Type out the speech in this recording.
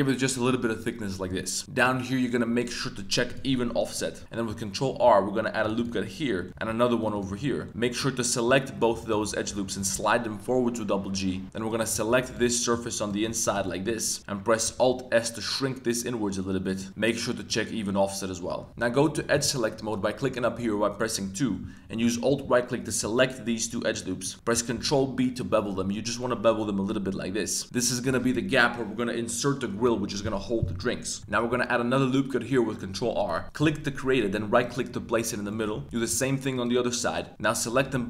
with just a little bit of thickness like this. Down here, you're gonna make sure to check even offset. And then with Control R, we're gonna add a loop cut here and another one over here. Make sure to select both of those edge loops and slide them forward to double G. Then we're gonna select this surface on the inside like this and press Alt S to shrink this inwards a little bit. Make sure to check even offset as well. Now go to edge select mode by clicking up here by pressing 2 and use Alt right click to select these two edge loops. Press Control B to bevel them. You just want to bevel them a little bit like this. This is gonna be the gap where we're gonna insert the grill, which is gonna hold the drinks. Now we're gonna add another loop cut here with Control R. Click to create it, then right click to place it in the middle. Do the same thing on the other side. Now select them